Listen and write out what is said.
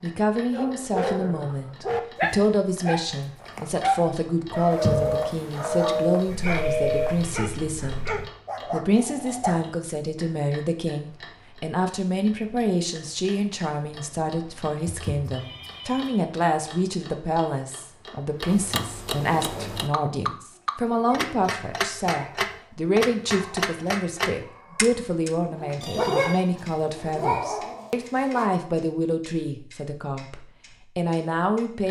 Recovering himself in a moment, he told of his mission and set forth the good qualities of the king in such glowing terms that the princess listened. The princess this time consented to marry the king, and after many preparations she and Charming started for his kingdom. Charming at last reached the palace of the princess and asked an audience. From a long path sat the Raven Chief took a slender stick, beautifully ornamented with many-colored feathers. "I saved my life by the willow tree," said the carp, "and I now repay